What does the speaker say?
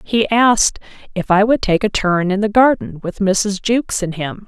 He asked if I would take a turn in the garden with Mrs. Jewkes and him.